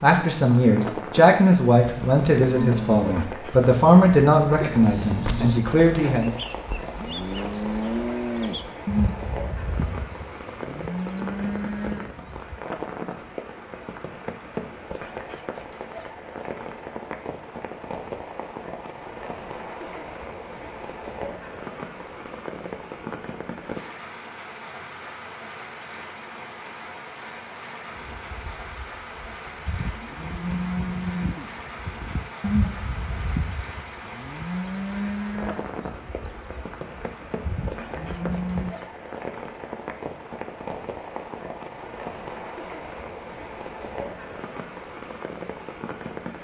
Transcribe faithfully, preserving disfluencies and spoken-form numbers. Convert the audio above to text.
After some years, Jack and his wife went to visit his father, but the farmer did not recognize him and declared he had